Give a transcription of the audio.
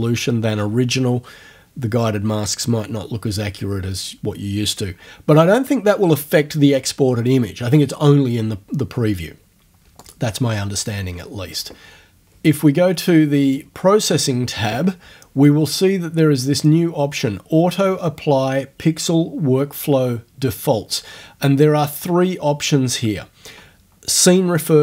resolution than original, the guided masks might not look as accurate as what you're used to. But I don't think that will affect the exported image. I think it's only in the preview. That's my understanding at least. If we go to the processing tab, we will see that there is this new option, Auto Apply Pixel Workflow Defaults. And there are 3 options here. Scene Refer